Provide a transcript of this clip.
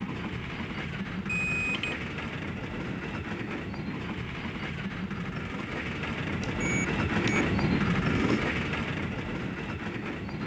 (no speech)